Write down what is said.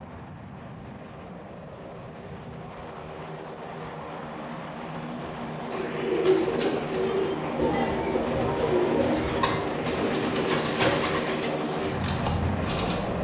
(no speech)